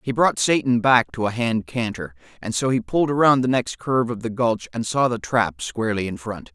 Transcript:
He brought Satan back to a hand canter, and so he pulled around the next curve of the gulch and saw the trap squarely in front.